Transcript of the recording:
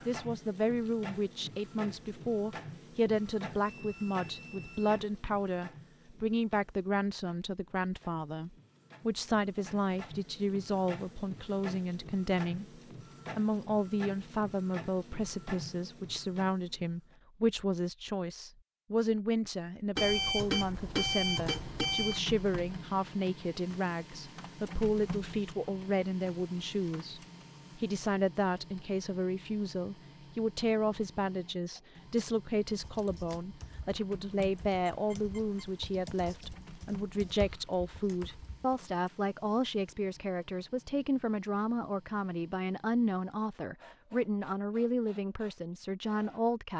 This was the very room which, 8 months before, he had entered black with mud, with blood and powder, bringing back the grandson to the grandfather. Which side of his life did he resolve upon closing and condemning? Among all the unfathomable precipices which surrounded him, which was his choice? Was in winter, in the very cold month of December. She was shivering, half naked, in rags. Her poor little feet were all red in their wooden shoes. He decided that, in case of a refusal, he would tear off his bandages, dislocate his collarbone, that he would lay bare all the wounds which he had left, and would reject all food. Falstaff, like all Shakespeare's characters, was taken from a drama or comedy by an unknown author, written on a really living person, Sir John Oldcastle.